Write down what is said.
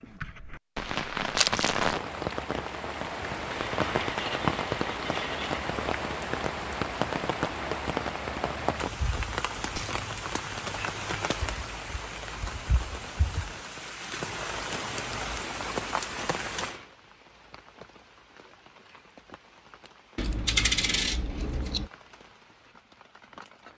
(no speech)